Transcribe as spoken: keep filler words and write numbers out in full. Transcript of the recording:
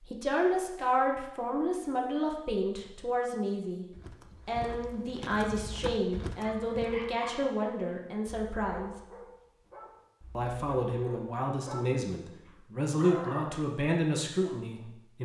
He turned a scarred, formless muddle of paint towards Maisie, and the eyes strained as though they would catch her wonder and surprise. I followed him in the wildest amazement, resolute not to abandon a scrutiny